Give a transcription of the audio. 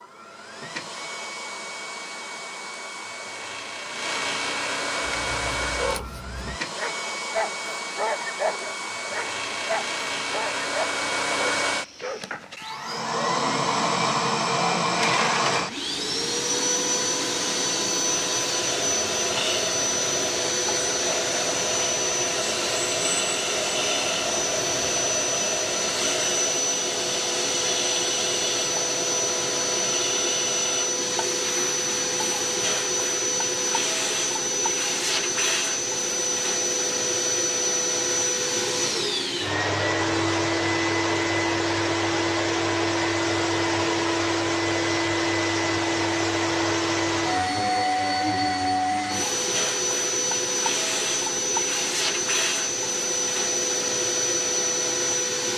(no speech)